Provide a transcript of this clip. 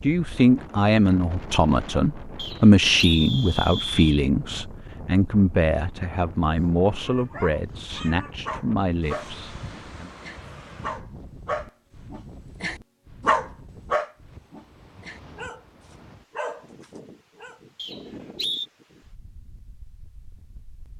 Do you think I am an automaton, a machine without feelings, and can bear to have my morsel of bread snatched from my lips?